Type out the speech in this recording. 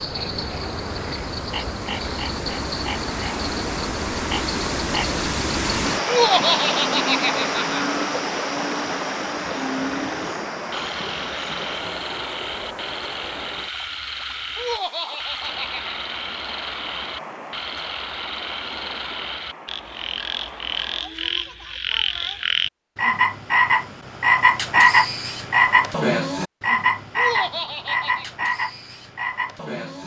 (no speech)